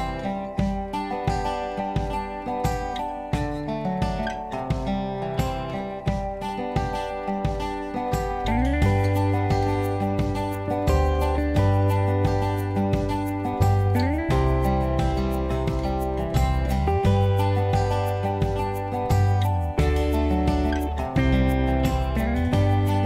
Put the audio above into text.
(no speech)